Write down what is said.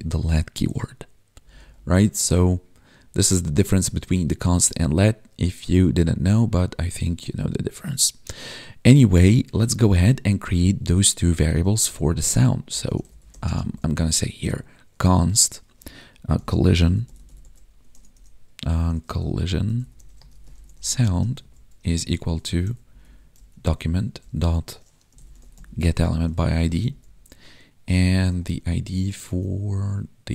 the let keyword, right? So this is the difference between the const and let, if you didn't know, but I think you know the difference. Anyway, let's go ahead and create those two variables for the sound. So I'm gonna say here const collision sound is equal to document.getElementById, and the ID for the